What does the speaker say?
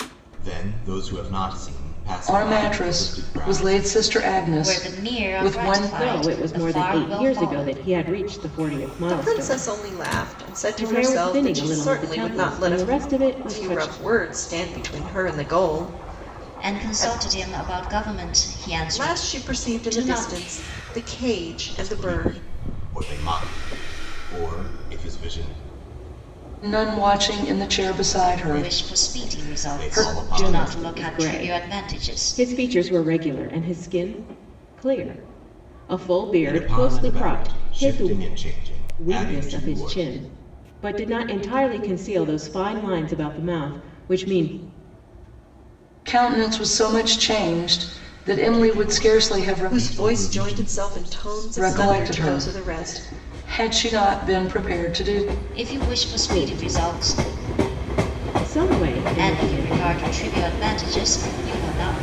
Then those who have not seen pass. Our mattress was laid Sister Agnes with one pillow. It was more than 8 years ago that he had reached the 40th milestone. The princess only laughed and said to herself that she certainly would not let a few rough words stand between her and the goal. And consulted him about government, he answered. Last she perceived in the distance the cage and the bird. Or they mocked, or if his vision. None watching in the chair beside her. Wish for speedy results. Do not look at trivial advantages. His features were regular, and his skin clear. A full beard, closely cropped, hid the weakness of his chin, but did not entirely conceal those fine lines about the mouth, which mean. Countenance was so much changed that Emily would scarcely have whose voice joined itself in tones of recollected her of the rest, had she not been prepared to do. If you wish for speedy results, some way, and if you regard trivial advantages, you will not